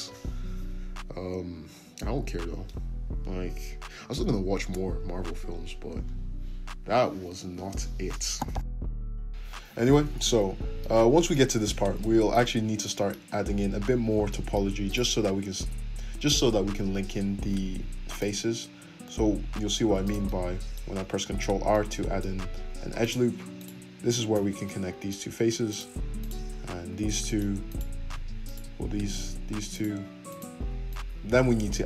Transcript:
I don't care though. Like, I'm still gonna watch more Marvel films, but that was not it. Anyway, so once we get to this part, we'll actually need to start adding in a bit more topology, just so that we can link in the faces. So you'll see what I mean by when I press Ctrl R to add in an edge loop. This is where we can connect these two faces, and these two, or these two. Then we need to